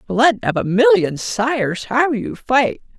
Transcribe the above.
Blood of a million sires, how you fight!